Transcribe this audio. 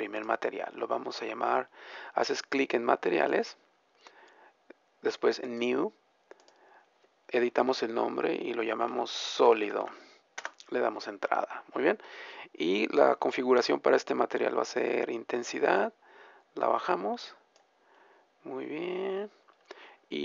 primer material. Lo vamos a llamar, haces clic en materiales, después en New, editamos el nombre y lo llamamos sólido. Le damos entrada. Muy bien. Y la configuración para este material va a ser intensidad. La bajamos. Muy bien.